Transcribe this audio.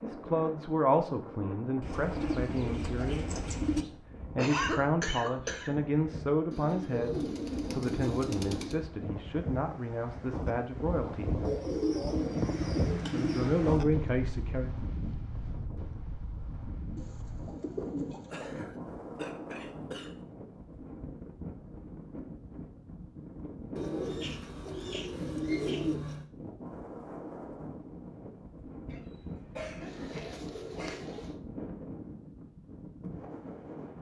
His clothes were also cleaned and pressed by the infuriates, and his crown polished and again sewed upon his head, so the Tin Woodman insisted he should not renounce this badge of royalty. You're no longer in case to carry.